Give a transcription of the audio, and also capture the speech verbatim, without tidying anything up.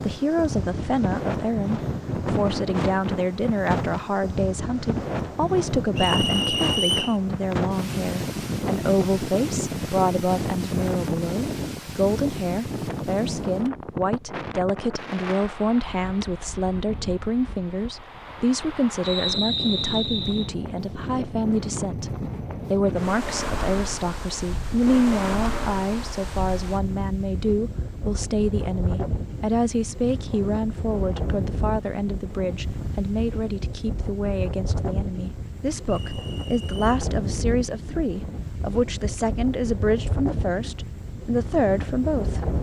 The heroes of the Fena of Erin, before sitting down to their dinner after a hard day's hunting, always took a bath and carefully combed their long hair. An oval face, broad above and narrow below, golden hair, fair skin, white, delicate, and well-formed hands with slender, tapering fingers, these were considered as marking the type of beauty and of high family descent. They were the marks of aristocracy. In the meanwhile, I, so far as one man may do, will stay the enemy. And as he spake, he ran forward toward the farther end of the bridge, and made ready to keep the way against the enemy. This book is the last of a series of three, of which the second is abridged from the first, and the third from both.